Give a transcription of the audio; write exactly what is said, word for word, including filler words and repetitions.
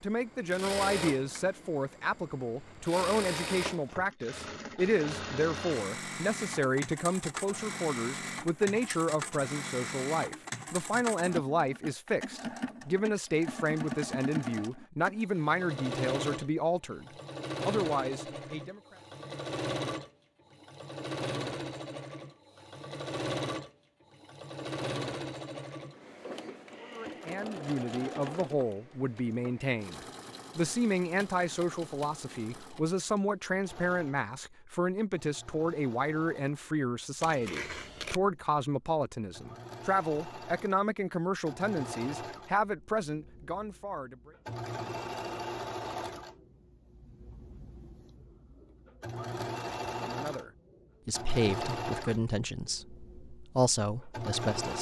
To make the general ideas set forth applicable to our own educational practice, it is, therefore, necessary to come to closer quarters with the nature of present social life. The final end of life is fixed. Given a state framed with this end in view, not even minor details are to be altered. Otherwise, a democratic... and unity of the whole would be maintained. The seeming anti-social philosophy was a somewhat transparent mask for an impetus toward a wider and freer society, toward cosmopolitanism. Travel, economic and commercial tendencies have at present gone far to break... is paved with good intentions. Also, asbestos.